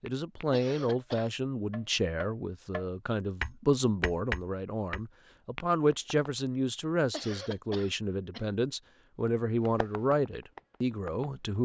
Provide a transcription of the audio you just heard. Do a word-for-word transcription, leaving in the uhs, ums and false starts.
It is a plain, old-fashioned wooden chair, with a kind of bosom-board on the right arm, upon which Jefferson used to rest his Declaration of Independence whenever he wanted to write it. The negro, to whom